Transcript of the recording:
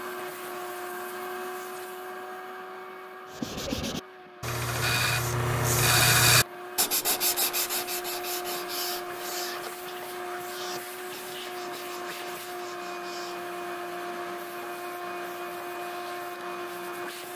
(no speech)